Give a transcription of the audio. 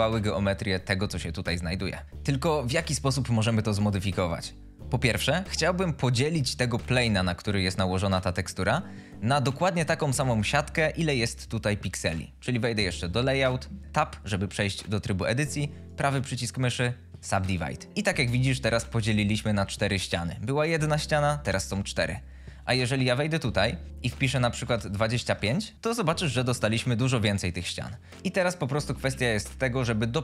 geometrię tego, co się tutaj znajduje. Tylko w jaki sposób możemy to zmodyfikować? Po pierwsze, chciałbym podzielić tego plane'a, na który jest nałożona ta tekstura, na dokładnie taką samą siatkę, ile jest tutaj pikseli. Czyli wejdę jeszcze do Layout, Tab, żeby przejść do trybu edycji, prawy przycisk myszy, Subdivide. I tak jak widzisz, teraz podzieliliśmy na 4 ściany. Była jedna ściana, teraz są 4. A jeżeli ja wejdę tutaj i wpiszę na przykład 25, to zobaczysz, że dostaliśmy dużo więcej tych ścian. I teraz po prostu kwestia jest tego, żeby